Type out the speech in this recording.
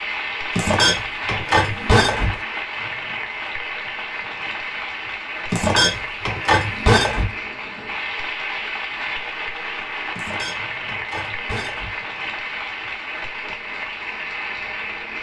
(no speech)